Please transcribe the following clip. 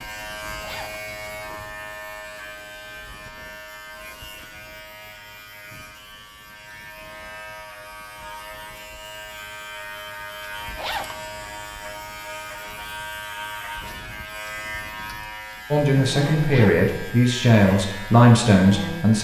Formed in the second period, these shales, limestones and